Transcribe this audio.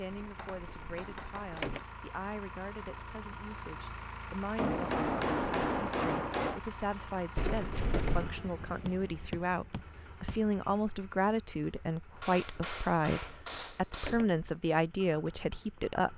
Standing before this abraded pile, the eye regarded its present usage, the mind dwelt on its past history, with a satisfied sense of functional continuity throughout, a feeling almost of gratitude and quite of pride, at the permanence of the idea which had heaped it up.